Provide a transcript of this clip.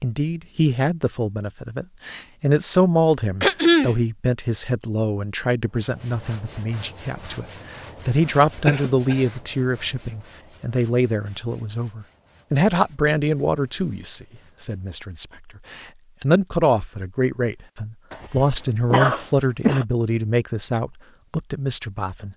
Indeed, he had the full benefit of it, and it so mauled him, though he bent his head low and tried to present nothing but the mangy cap to it, that he dropped under the lee of a tier of shipping, and they lay there until it was over. "And had hot brandy and water too, you see," said Mr. Inspector, and then cut off at a great rate. And, lost in her own fluttered inability to make this out, looked at Mr. Boffin,